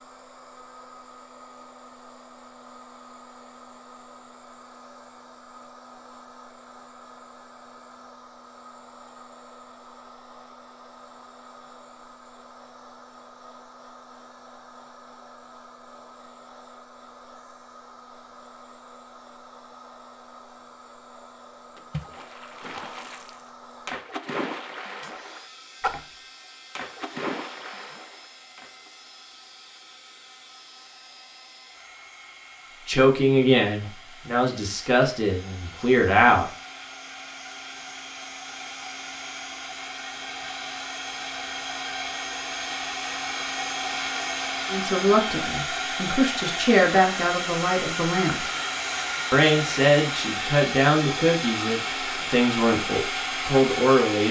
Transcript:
Choking again, and I was disgusted and cleared out. Answered reluctantly and pushed his chair back out of the light of the lamp. Rain said she'd cut down the cookies if things weren't told orally.